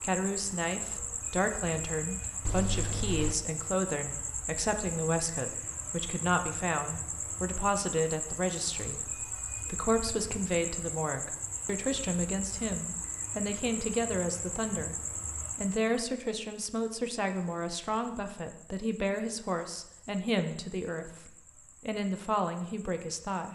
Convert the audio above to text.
Cataroo's knife, dark lantern, bunch of keys, and clothing, excepting the waistcoat, which could not be found, were deposited at the registry. The corpse was conveyed to the morgue. Sir Tristram against him, and they came together as the thunder. And there Sir Tristram smote Sir Sagramore a strong buffet, that he bare his horse and him to the earth, and in the falling he brake his thigh.